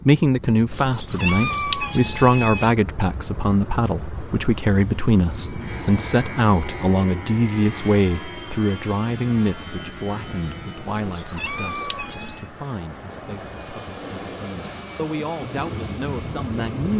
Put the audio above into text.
Making the canoe fast for the night, we strung our baggage packs upon the paddle, which we carried between us, and set out along a devious way through a driving mist which blackened the twilight into dusk, to find this place of public entertainment. Though we all doubtless know of some magnificent